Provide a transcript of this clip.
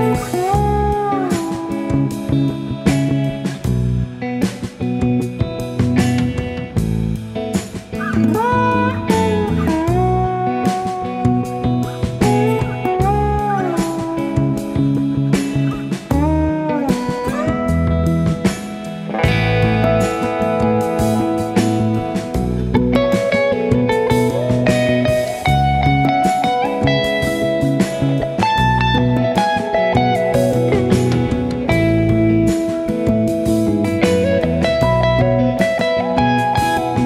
(no speech)